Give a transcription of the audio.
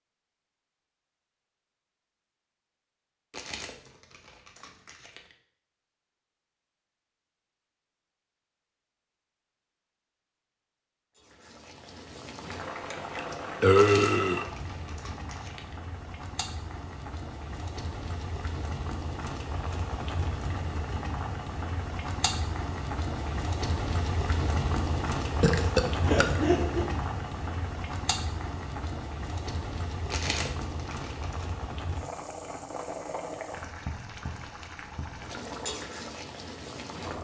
(no speech)